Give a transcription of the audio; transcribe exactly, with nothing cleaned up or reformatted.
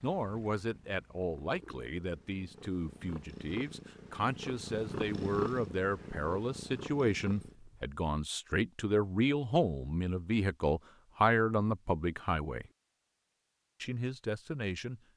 Nor was it at all likely that these two fugitives, conscious as they were of their perilous situation, had gone straight to their real home in a vehicle hired on the public highway. Reaching his destination,